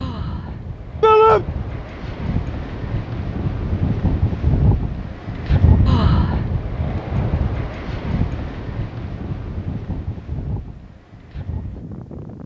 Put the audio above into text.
Philip!